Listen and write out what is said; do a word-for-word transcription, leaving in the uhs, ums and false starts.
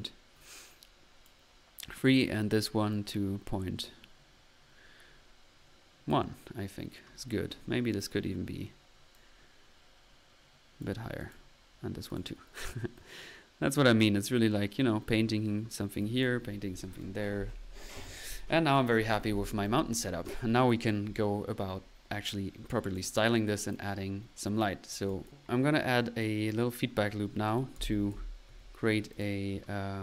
three and this one to zero point one, I think is good. Maybe this could even be a bit higher, and this one too. That's what I mean. It's really like, you know, painting something here, painting something there. And now I'm very happy with my mountain setup. And now we can go about actually properly styling this and adding some light. So I'm gonna add a little feedback loop now to create a uh,